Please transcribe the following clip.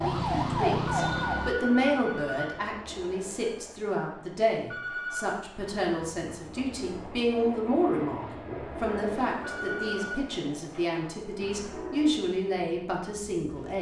complete, but the male bird actually sits throughout the day, such paternal sense of duty being all the more remarkable from the fact that these pigeons of the Antipodes usually lay but a single egg.